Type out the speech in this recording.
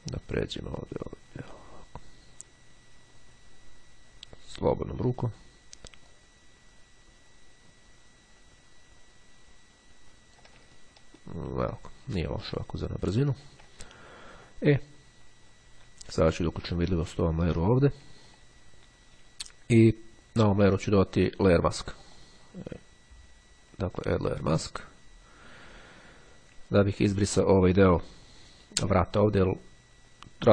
Da pređemo ovdje slobodnom rukom. Evo, nije loše ovako za na brzinu. Sada ću uključiti vidljivost ovom layeru ovdje. I na ovom layeru ću dodati layer mask. Dakle, add layer mask. Da bih izbrisao ovaj deo vrata ovdje,